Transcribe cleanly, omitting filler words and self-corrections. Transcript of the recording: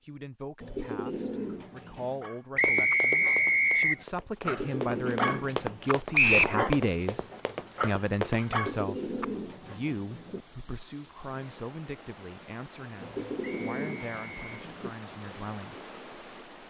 He would invoke the past, recall old recollections. She would supplicate him by the remembrance of guilty yet happy days, of it, and saying to herself, "You, who pursue crime so vindictively, answer now, why are there unpunished crimes in your dwelling?"